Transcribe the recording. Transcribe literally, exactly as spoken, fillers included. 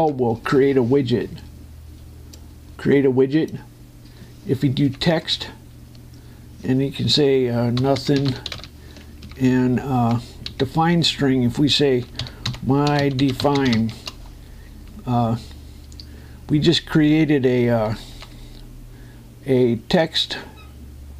will create a widget. Create a widget. If you do text, and you can say uh, nothing, and uh, define string, if we say my define, uh, we just created a uh, a text